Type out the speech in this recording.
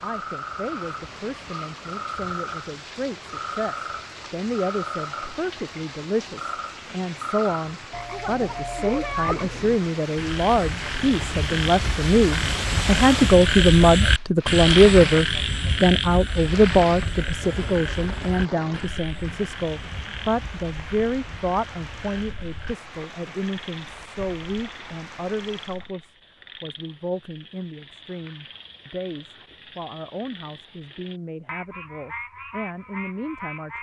I think Faye was the first to mention it, saying it was a great success. Then the other said, perfectly delicious, and so on, but at the same time assuring me that a large piece had been left for me. I had to go through the mud to the Columbia River, then out over the bar to the Pacific Ocean and down to San Francisco. But the very thought of pointing a pistol at anything so weak and utterly helpless was revolting in the extreme. Days, while our own house is being made habitable, and in the meantime our